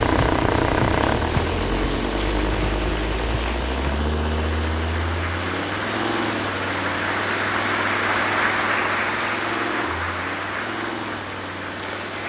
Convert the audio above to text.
(no speech)